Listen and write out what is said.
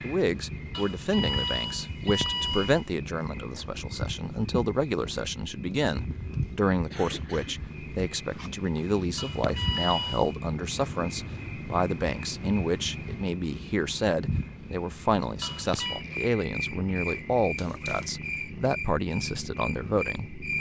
The Whigs, who were defending the banks, wished to prevent the adjournment of the special session until the regular session should begin, during the course of which they expected to renew the lease of life now held under sufferance by the banks, in which, it may be here said, they were finally successful. The aliens were nearly all Democrats. That party insisted on their voting,